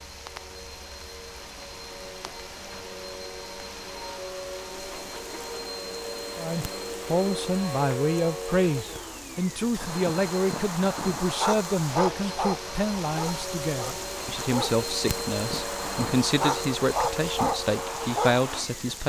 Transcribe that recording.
Wholesome by way of praise. In truth, the allegory could not be preserved unbroken through 10 lines together. He himself sick nurse, and considered his reputation at stake if he failed to set his